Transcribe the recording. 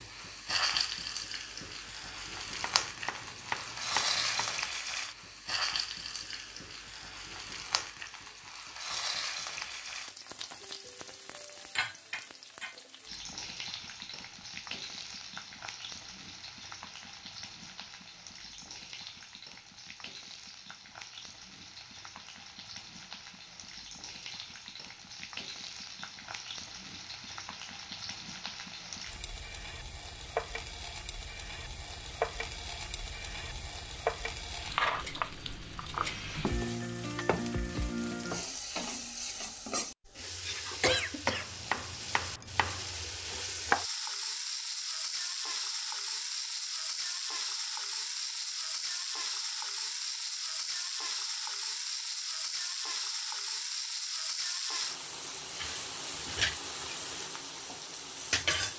(no speech)